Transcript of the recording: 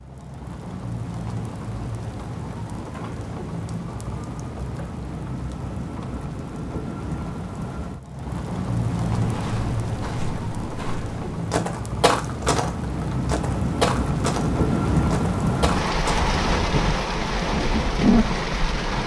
(no speech)